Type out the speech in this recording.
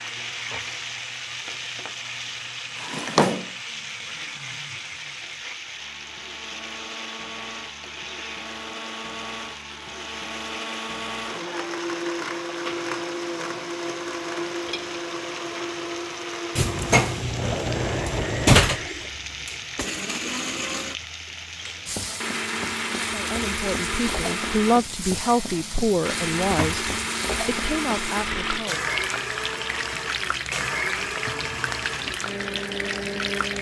People who love to be healthy, poor, and wise. It came out apropos.